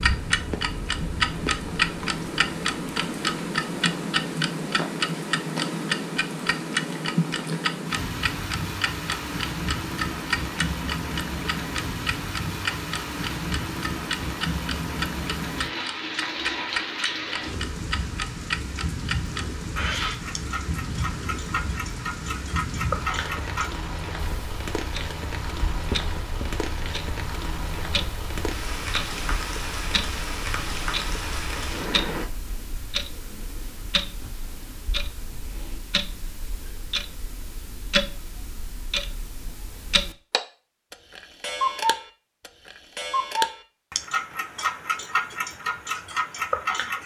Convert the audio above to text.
(no speech)